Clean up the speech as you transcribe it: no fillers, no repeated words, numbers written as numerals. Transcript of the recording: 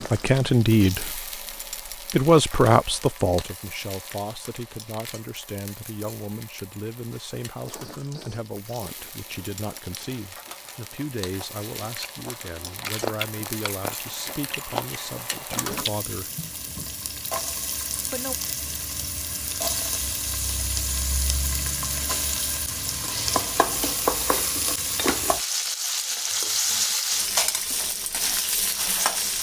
I can't indeed. It was perhaps the fault of Michel Foss that he could not understand that a young woman should live in the same house with him and have a want which he did not conceive. In a few days I will ask you again whether I may be allowed to speak upon the subject to your father. But no.